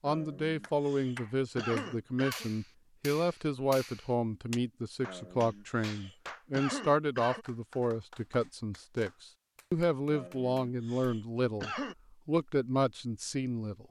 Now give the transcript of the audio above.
On the day following the visit of the commission, he left his wife at home to meet the 6 o'clock train, and started off to the forest to cut some sticks. You have lived long and learned little, looked at much and seen little.